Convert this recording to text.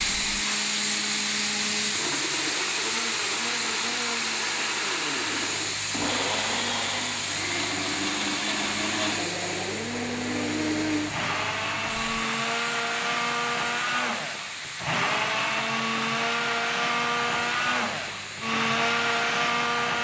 (no speech)